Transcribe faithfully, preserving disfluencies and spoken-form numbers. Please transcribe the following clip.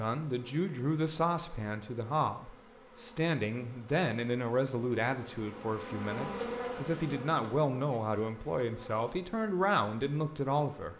The Jew drew the saucepan to the hob, standing then in an irresolute attitude for a few minutes. As if he did not well know how to employ himself, he turned round and looked at Oliver.